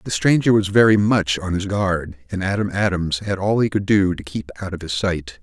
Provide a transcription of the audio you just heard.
The stranger was very much on his guard, and Adam Adams had all he could do to keep out of his sight.